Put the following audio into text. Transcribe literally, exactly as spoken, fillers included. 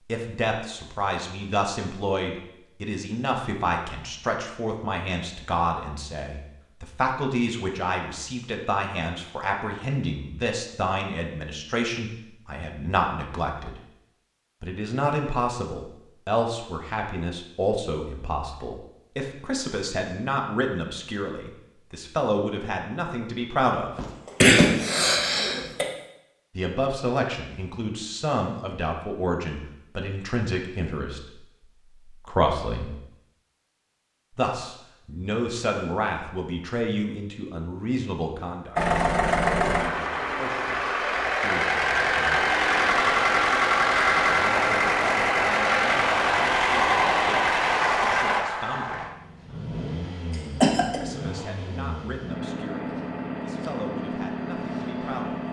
If death surprise me thus employed, it is enough if I can stretch forth my hands to God and say, the faculties which I received at thy hands for apprehending this thine administration I have not neglected. But it is not impossible, else were happiness also impossible. If Chrysippus had not written obscurely, this fellow would have had nothing to be proud of. The above selection includes some of doubtful origin, but intrinsic interest. Crossley. Thus, no sudden wrath will betray you into unreasonable conduct. Chrysippus had not written obscurely. This fellow would have had nothing to be proud of.